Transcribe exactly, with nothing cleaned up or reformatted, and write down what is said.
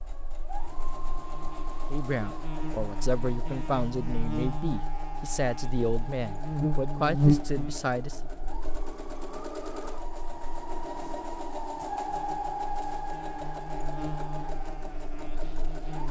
Abraham, or whatever you confounded name may be, he said to the old man, who had quietly stood beside the seat.